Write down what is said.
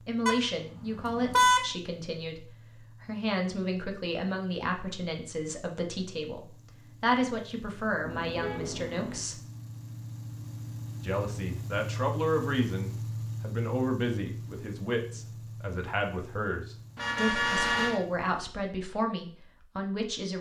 Immolation, you call it? She continued, her hands moving quickly among the appurtenances of the tea table. That is what you prefer, my young Mr. Noakes. Jealousy, that troubler of reason, had been overbusy with his wits, as it had with hers. If this whole were outspread before me, on which is a